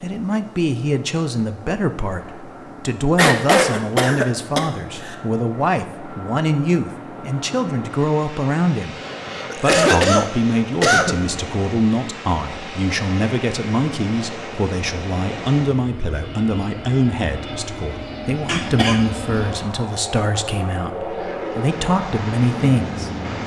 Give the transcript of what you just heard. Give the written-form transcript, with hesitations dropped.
that it might be he had chosen the better part, to dwell thus on the land of his fathers, with a wife, one in youth, and children to grow up around him. But I'll not be made your victim, Mr. Caudle, not I. You shall never get at my keys, for they shall lie under my pillow, under my own head, Mr. Caudle. They walked among the firs until the stars came out, and they talked of many things.